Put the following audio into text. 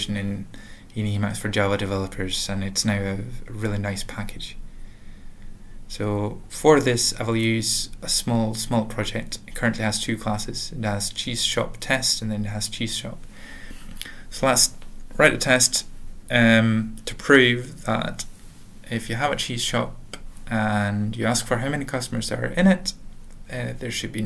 in Emacs for Java developers, and it's now a really nice package. So for this I will use a small project. It currently has 2 classes. It has Cheese Shop Test and then it has Cheese Shop. So let's write a test to prove that if you have a cheese shop and you ask for how many customers are in it, there should be